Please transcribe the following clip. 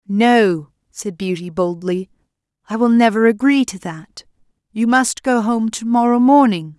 "No," said Beauty boldly. "I will never agree to that. You must go home tomorrow morning."